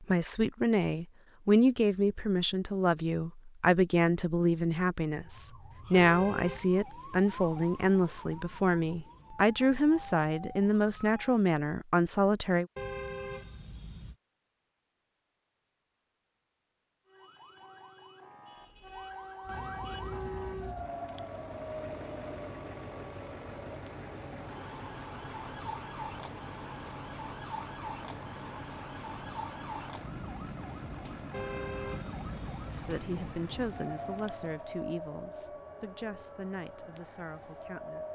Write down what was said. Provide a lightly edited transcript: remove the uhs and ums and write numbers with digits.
My sweet Renee, when you gave me permission to love you, I began to believe in happiness. Now I see it unfolding endlessly before me. I drew him aside in the most natural manner on solitary that he had been chosen as the lesser of two evils, suggests the Knight of the Sorrowful Countenance.